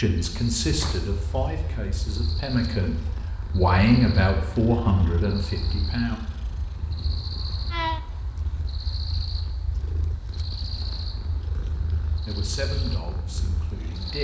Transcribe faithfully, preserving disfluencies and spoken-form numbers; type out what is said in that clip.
consisted of five cases of pemmican, weighing about four hundred fifty pounds. There were seven dogs, including Dick.